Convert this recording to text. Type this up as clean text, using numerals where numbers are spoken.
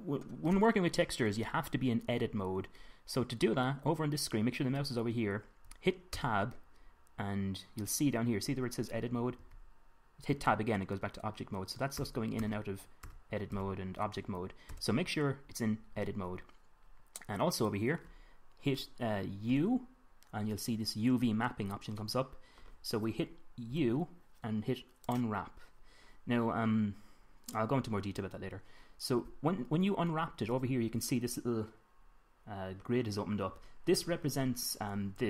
when working with textures, you have to be in edit mode. So to do that, over on this screen, make sure the mouse is over here, hit tab, and you'll see down here, see where it says edit mode? Hit tab again, it goes back to object mode. So that's us going in and out of edit mode and object mode. So make sure it's in edit mode. And also over here, hit U, and you'll see this UV mapping option comes up. So we hit U and hit unwrap. Now, I'll go into more detail about that later. So when you unwrapped it, over here you can see this little grid is opened up. This represents